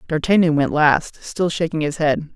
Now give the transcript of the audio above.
D'Artagnan went last, still shaking his head.